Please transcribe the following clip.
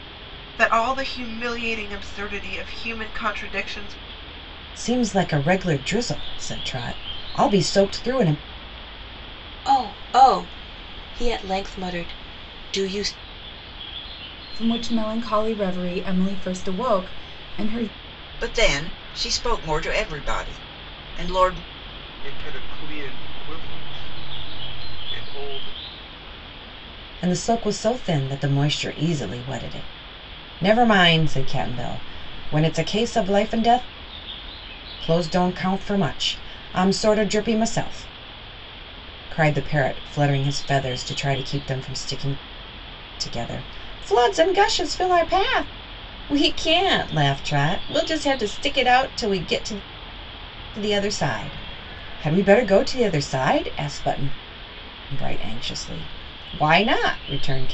that all the humiliating absurdity of human contradictions... Seems like a regular drizzle, said Trot. I'll be soaked through in a... Oh, he at length muttered, do you... From which melancholy reverie Emily first awoke, and her... But then she spoke more to everybody, and Lord... Empedoclean equivalent, and old... And the silk was so thin that the moisture easily wetted it. Never mind, said Cap'n Bill. When it's a case of life and death, clothes don't count for much. I'm sort of drippy myself, cried the parrot, fluttering his feathers to try to keep them from sticking together. Floods and gushes fill our path. We can't, laughed Trot. We'll just have to stick it out till we get to the other side. Had we better go to the other side? Asked Button-Bright anxiously. Why not? Returned